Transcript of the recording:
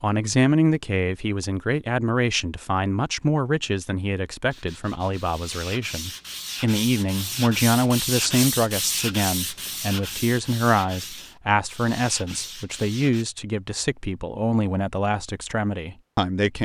On examining the cave, he was in great admiration to find much more riches than he had expected from Ali Baba's relation. In the evening, Morgiana went to the same druggists again, and with tears in her eyes, asked for an essence which they used to give to sick people only when at the last extremity. They came